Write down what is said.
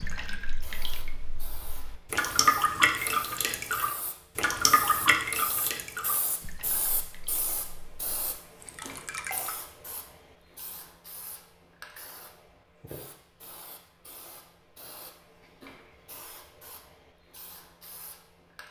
(no speech)